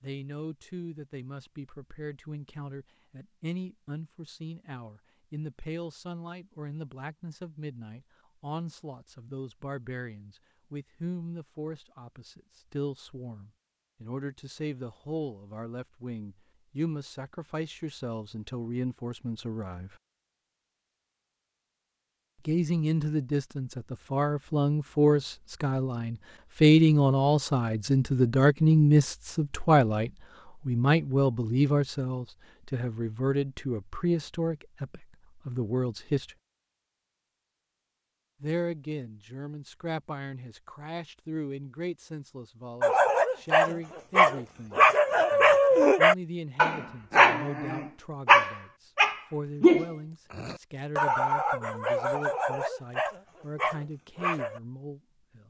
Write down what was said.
They know, too, that they must be prepared to encounter at any unforeseen hour, in the pale sunlight or in the blackness of midnight, onslaughts of those barbarians with whom the forest opposites still swarm. In order to save the whole of our left wing, you must sacrifice yourselves until reinforcements arrive." Gazing into the distance at the far-flung forest skyline, fading on all sides into the darkening mists of twilight, we might well believe ourselves to have reverted to a prehistoric epoch of the world's history. There again, German scrap iron has crashed through in great senseless volleys, shattering everything. Only the inhabitants are no doubt troglodytes, for their dwellings, scattered about and invisible at first sight, are a kind of cave or molehill.